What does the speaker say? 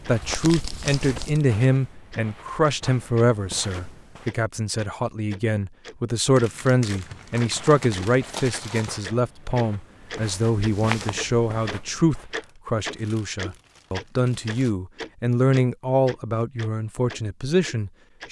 That truth entered into him and crushed him forever, sir," the captain said hotly again, with a sort of frenzy, and he struck his right fist against his left palm, as though he wanted to show how the truth crushed Ilusha. "Done to you, and learning all about your unfortunate position